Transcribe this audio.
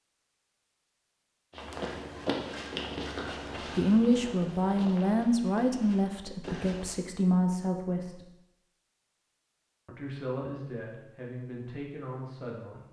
The English were buying lands right and left at the gap 60 miles southwest. Drusilla is dead, having been taken on suddenly.